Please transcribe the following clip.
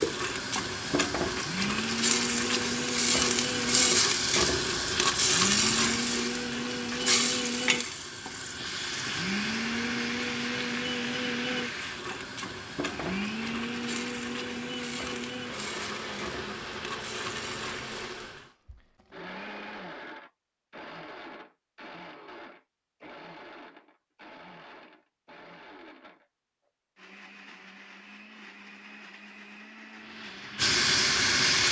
(no speech)